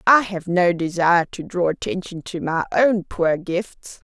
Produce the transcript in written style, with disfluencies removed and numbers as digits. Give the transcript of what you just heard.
I have no desire to draw attention to my own poor gifts.